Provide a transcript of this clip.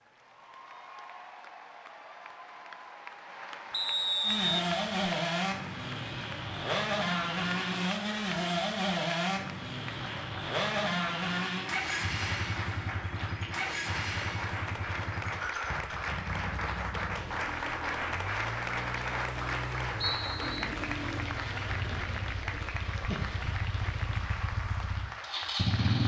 (no speech)